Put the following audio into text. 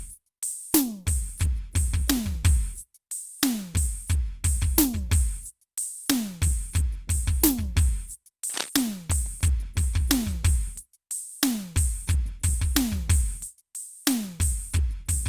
(no speech)